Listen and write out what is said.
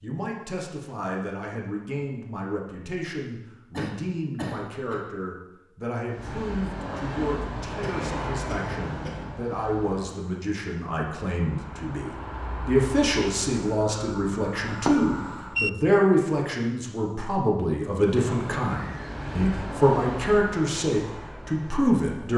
You might testify that I had regained my reputation, redeemed my character, that I had proved to your entire satisfaction that I was the magician I claimed to be. The officials seemed lost in reflection too, but their reflections were probably of a different kind. For my character's sake, to prove it